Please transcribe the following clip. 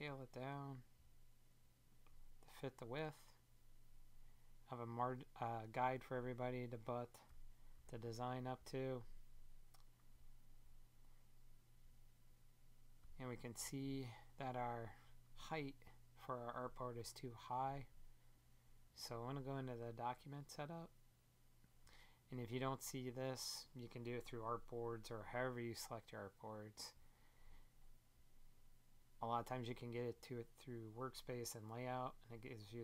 scale it down to fit the width. I have a guide for everybody to design up to. And we can see that our height for our artboard is too high. So I'm going to go into the document setup. And if you don't see this, you can do it through artboards or however you select your artboards. A lot of times you can get it to it through workspace and layout, and it gives you